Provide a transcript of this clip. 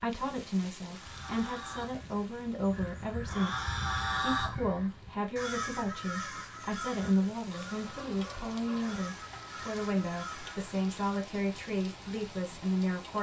I taught it to myself, and have said it over and over ever since. Keep cool, have your wits about you. I said it in the water, when Prudy was pulling me under. For the window, the same solitary tree, leafless in the nearer court.